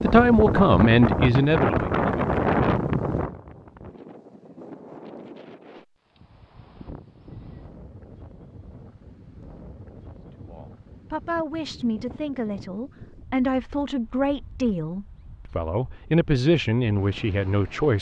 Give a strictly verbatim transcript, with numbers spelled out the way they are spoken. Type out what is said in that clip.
The time will come, and is inevitably coming. Papa wished me to think a little, and I've thought a great deal. Fellow, in a position in which he had no choice